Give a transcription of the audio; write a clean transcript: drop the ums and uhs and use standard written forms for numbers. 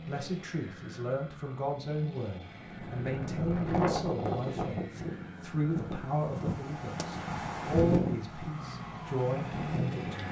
Blessed truth is learnt from God's own word and maintained in the soul by faith through the power of the Holy Ghost. All is peace, joy, and victory.